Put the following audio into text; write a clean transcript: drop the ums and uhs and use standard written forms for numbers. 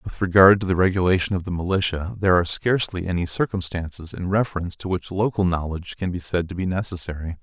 With regard to the regulation of the militia, there are scarcely any circumstances in reference to which local knowledge can be said to be necessary.